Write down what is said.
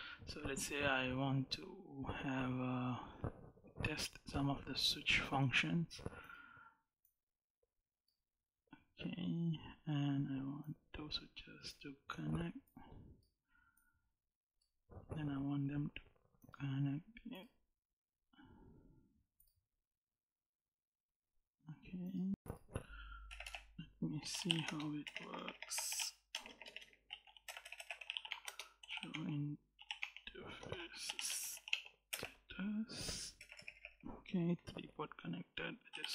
So let's say I want to have test some of the switch functions. Okay, and I want those switches to connect. Then I want them to connect here. Okay, let me see how it works. Show interface status. Okay, 3-port connected. I just